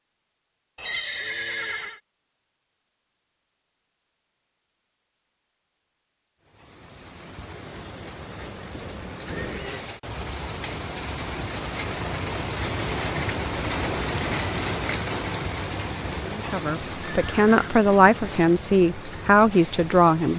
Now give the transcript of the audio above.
But cannot for the life of him see how he's to draw him.